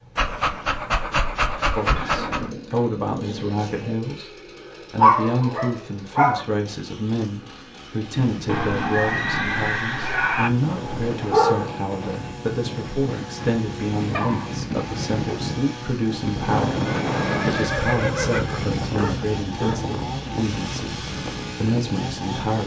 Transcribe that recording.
Forests told about these rugged hills, and of the uncouth and fierce races of men who tenanted their groves and gardens. I am not prepared to assert, however, that this rapport extended beyond the limits of the simple sleep-producing power, if this power itself contained great intensity, tendency, the mesmerism, power